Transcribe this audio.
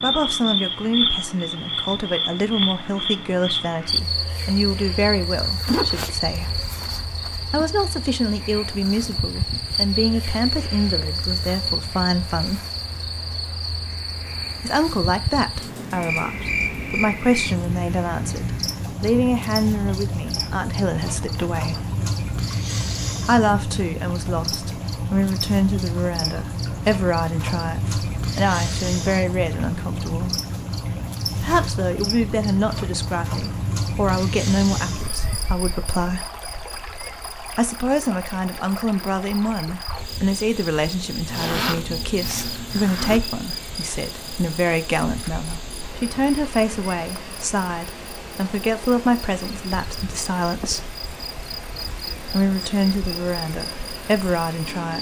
Rub off some of your gloomy pessimism and cultivate a little more healthy girlish vanity, and you will do very well, I should say. I was not sufficiently ill to be miserable, and being a pampered invalid was therefore fine fun. His uncle liked that, I remarked, but my question remained unanswered. Leaving a hand mirror with me, Aunt Helen had slipped away. I laughed too, and was lost, and we returned to the veranda, Everard in triumph, and I feeling very red and uncomfortable. Perhaps, though, it would be better not to describe me, or I will get no more apples, I would reply. I suppose I'm a kind of uncle and brother in one, and as either relationship entitles me to a kiss, you're going to take one, he said, in a very gallant manner. She turned her face away, sighed, and forgetful of my presence, lapsed into silence. And we returned to the veranda, Everard in triumph,